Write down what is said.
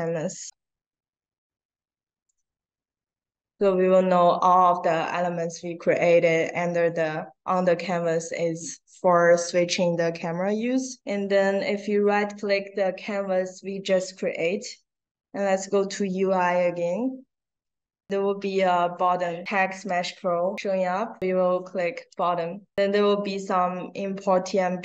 elements. So we will know all of the elements we created on the canvas is for switching the camera use. And then if you right click the canvas we just create, and let's go to UI again. There will be a bottom text Mesh Pro showing up. We will click bottom. Then there will be some import TMP